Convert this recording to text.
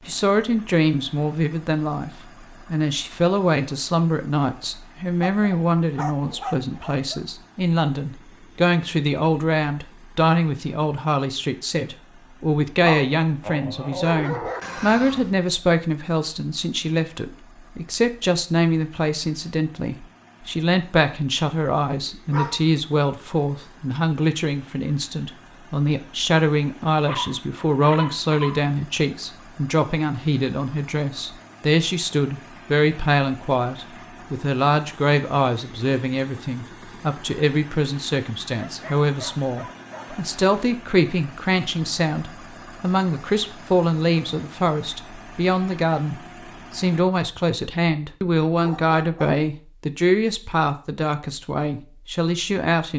She saw it in dreams more vivid than life, and as she fell away to slumber at nights, her memory wandered in all its pleasant places. In London, going through the old round, dining with the old Harley Street set, or with gayer young friends of his own. Margaret had never spoken of Helston since she left it, except just naming the place incidentally. She leant back and shut her eyes, and the tears welled forth and hung glittering for an instant on the shadowing eyelashes before rolling slowly down her cheeks and dropping unheeded on her dress. There she stood, very pale and quiet, with her large grave eyes observing everything, up to every present circumstance, however small. A stealthy, creeping, cranching sound among the crisp fallen leaves of the forest beyond the garden seemed almost close at hand. Will one guide obey the dreariest path, the darkest way, shall issue out